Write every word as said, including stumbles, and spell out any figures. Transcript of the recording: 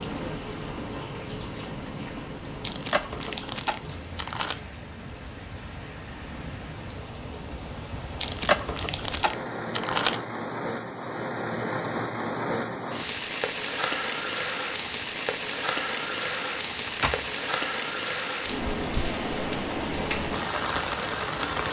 (no speech)